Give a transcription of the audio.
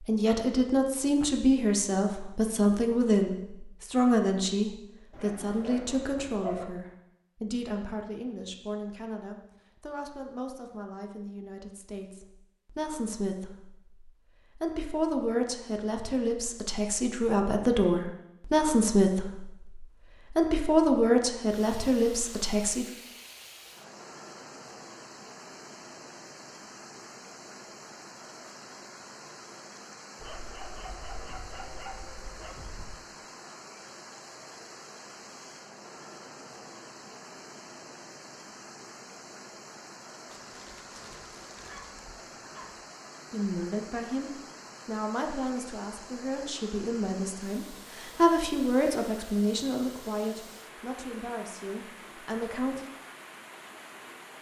And yet it did not seem to be herself, but something within, stronger than she, that suddenly took control of her. Indeed, I'm partly English, born in Canada, though I spent most of my life in the United States. Nelson Smith. And before the words had left her lips, a taxi drew up at the door. Nelson Smith. And before the words had left her lips, a taxi... Been murdered by him? Now my plan is to ask for her, she'll be in by this time, have a few words of explanation on the quiet, not to embarrass you, and account